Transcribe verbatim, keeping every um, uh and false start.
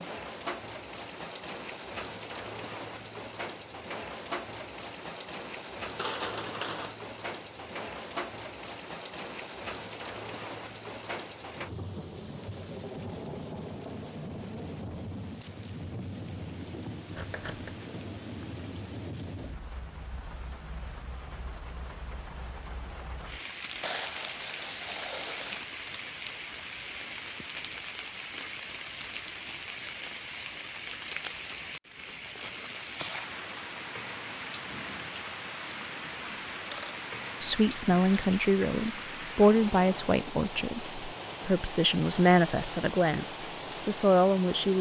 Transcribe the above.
Sweet-smelling country road, bordered by its white orchards. Her position was manifest at a glance. The soil on which she